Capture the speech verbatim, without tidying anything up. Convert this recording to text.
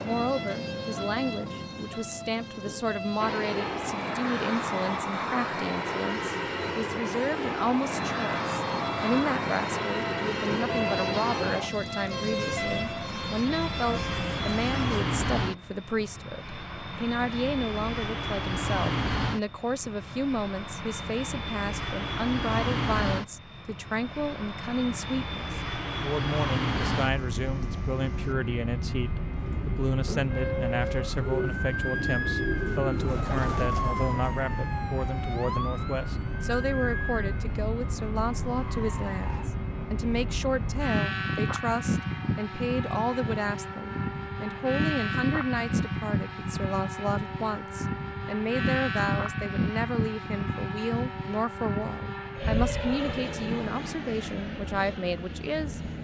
Moreover, his language, which was stamped with a sort of moderated, subdued insolence and crafty insolence, was reserved and almost choice, and in that rascal, who had been nothing but a robber a short time previously, one now felt the man who had studied for the priesthood. Thénardier no longer looked like himself. In the course of a few moments his face had passed from unbridled violence to tranquil and cunning sweetness. Toward morning the sky had resumed its brilliant purity and its heat. The balloon ascended, and after several ineffectual attempts, fell into a current that, although not rapid, bore them toward the northwest. So they were accorded to go with Sir Launcelot to his lands, and to make short tale, they trussed, and paid all that would ask them, and wholly an hundred knights departed with Sir Launcelot at once, and made their avows they would never leave him for weal nor for woe. I must communicate to you an observation which I have made, which is,